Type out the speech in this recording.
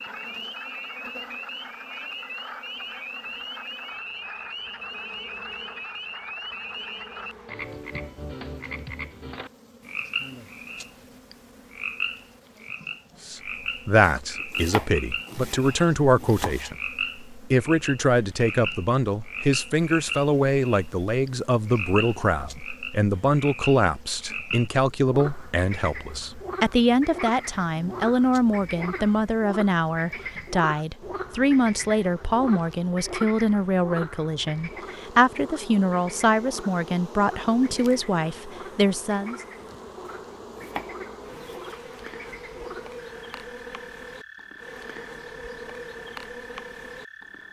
That is a pity. But to return to our quotation. If Richard tried to take up the bundle, his fingers fell away like the legs of the brittle crab, and the bundle collapsed, incalculable and helpless. At the end of that time, Eleanor Morgan, the mother of an hour, died. 3 months later, Paul Morgan was killed in a railroad collision. After the funeral, Cyrus Morgan brought home to his wife their sons.